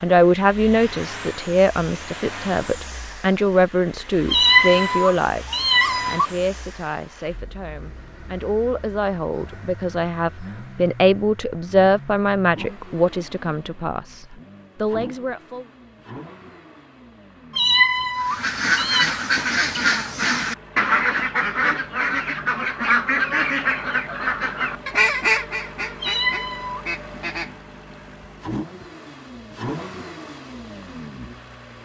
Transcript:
And I would have you notice that here are Mr. Fitzherbert and your reverence too, fleeing for your lives. And here sit I, safe at home, and all as I hold, because I have been able to observe by my magic what is to come to pass. The legs were at full...